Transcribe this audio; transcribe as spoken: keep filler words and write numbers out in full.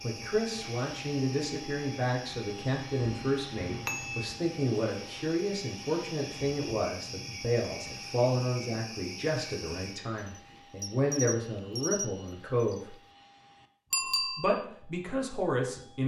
With Chris watching the disappearing backs of the captain and first mate, was thinking what a curious and fortunate thing it was that the bales had fallen on Zachary just at the right time, and when there was not a ripple in the cove. But because Horace, in